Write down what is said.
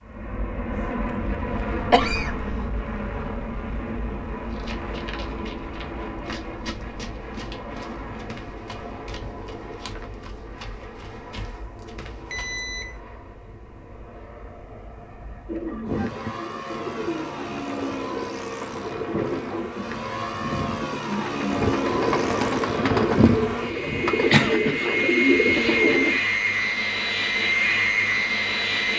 (no speech)